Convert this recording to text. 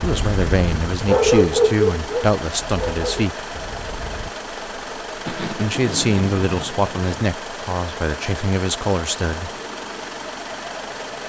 He was rather vain of his neat shoes, too, and doubtless stunted his feet. And she had seen the little spot on his neck caused by the chafing of his collar stud.